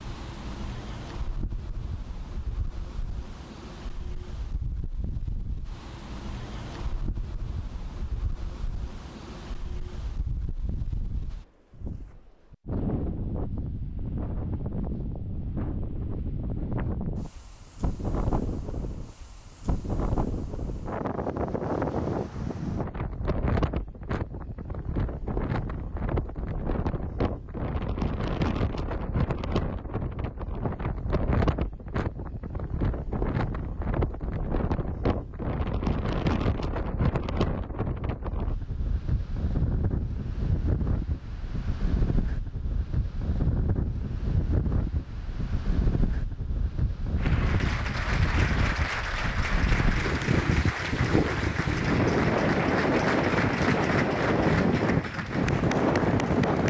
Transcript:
(no speech)